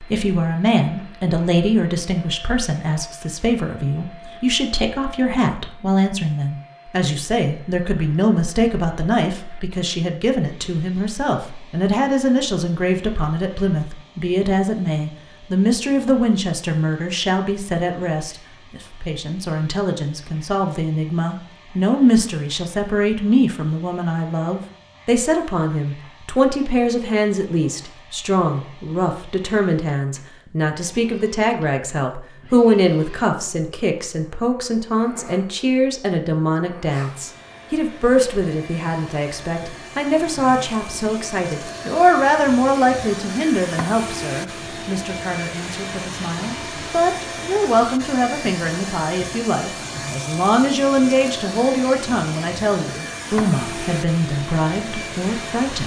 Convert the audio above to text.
If you are a man, and a lady or distinguished person asks this favor of you, you should take off your hat while answering them. As you say, there could be no mistake about the knife, because she had given it to him herself, and it had his initials engraved upon it at Plymouth. Be it as it may, the mystery of the Winchester murder shall be set at rest, if patience or intelligence can solve the enigma. No mystery shall separate me from the woman I love. They set upon him 20 pairs of hands at least, strong, rough, determined hands, not to speak of the Tagrag's help, who went in with cuffs and kicks and pokes and taunts and cheers and a demonic dance. He'd have burst with it if he hadn't, I expect. I never saw a chap so excited. You're rather more likely to hinder than help, sir, Mr. Carter answered with a smile. But you're welcome to have a finger in the pie if you like, as long as you'll engage to hold your tongue when I tell you. Wilmot had been either bribed or frightened.